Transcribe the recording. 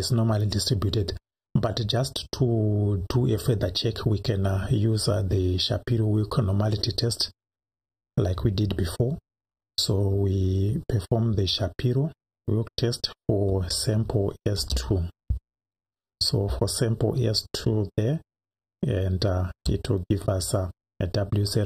is normally distributed. But just to do a further check, we can use the Shapiro-Wilk normality test like we did before. So we perform the Shapiro-Wilk test for sample S2. So for sample S2 there, and it will give us a W0